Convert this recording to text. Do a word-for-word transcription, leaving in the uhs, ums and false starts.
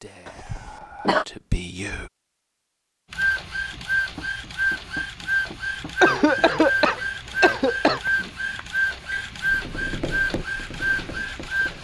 Dare to be you.